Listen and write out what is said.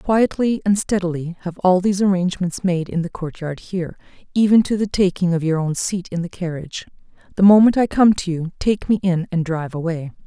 Quietly and steadily have all these arrangements made in the courtyard here, even to the taking of your own seat in the carriage. The moment I come to you, take me in and drive away.